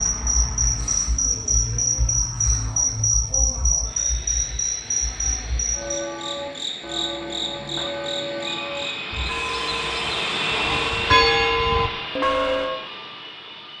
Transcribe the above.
(no speech)